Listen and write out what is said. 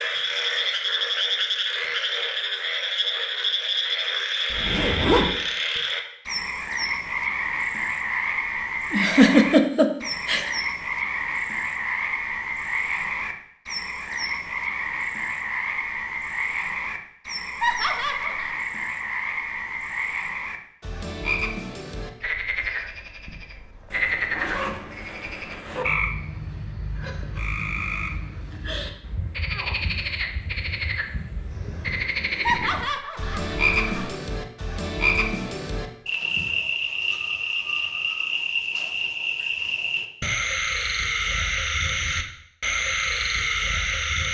(no speech)